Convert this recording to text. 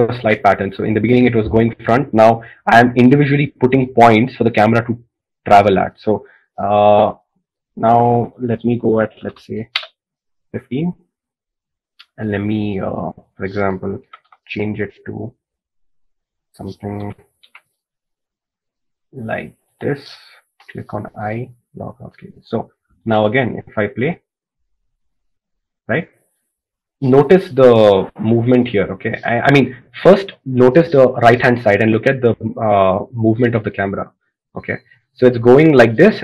a slide pattern. So in the beginning it was going front. Now I am individually putting points for the camera to travel at. So now let me go at, let's say 15, and let me for example change it to something like this. Click on I, log out. So now again, if I play, right, notice the movement here. Okay, I mean, first notice the right hand side and look at the movement of the camera. Okay, so it's going like this